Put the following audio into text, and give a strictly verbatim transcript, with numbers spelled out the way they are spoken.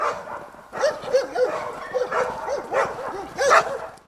(no speech)